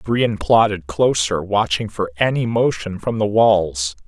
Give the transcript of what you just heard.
Brienne plodded closer, watching for any motion from the walls.